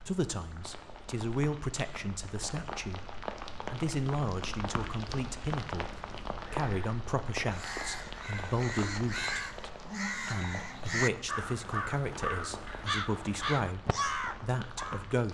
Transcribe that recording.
At other times, it is a real protection to the statue, and is enlarged into a complete pinnacle, carried on proper shafts and boldly roofed, and of which the physical character is, as above described, that of ghost.